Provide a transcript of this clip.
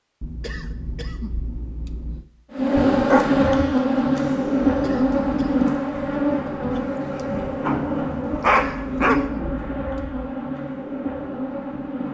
(no speech)